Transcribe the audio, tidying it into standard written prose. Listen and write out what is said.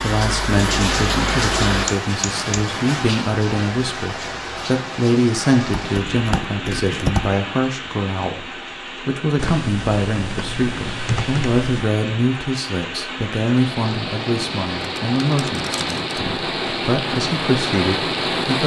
The last mentioned tribute to the town business slaves being uttered in a whisper, the lady assented to a general composition by a harsh growl, which was accompanied by a ring of shriek. Old Arthur Grad moved his lips, but they only formed an ugly smile and were motionless. But as he proceeded,